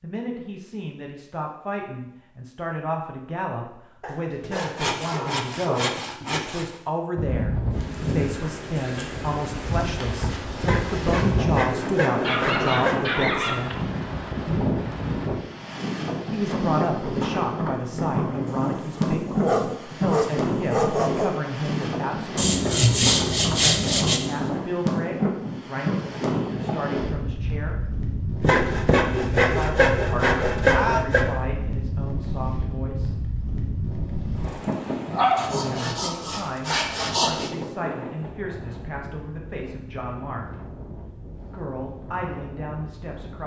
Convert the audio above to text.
The minute he seen that he stopped fighting and started off at a gallop, the way the tenderfoot wanted him to go, he was just over there. The face was thin, almost fleshless, as if the bony jaw stood out like the jaw of a death's head. He was brought up with a shock by the sight of Ronicky's big pole held at the hip and covering him with absolute certainty. Asked Bill Gregg, grinding his teeth and starting from his chair. "Logic, partner," he replied in his own soft voice. At the same time, a flush of excitement and fierceness passed over the face of John Mark. A girl idling down the steps across